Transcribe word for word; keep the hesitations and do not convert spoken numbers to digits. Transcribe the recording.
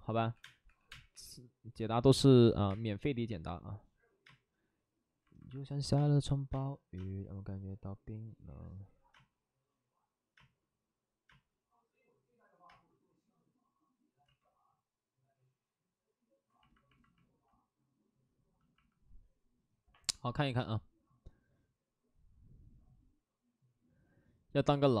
好吧？解答都是啊、呃、免费的解答啊。就像下了场暴雨，让我感觉到冰冷。好，看一看啊。要当个老。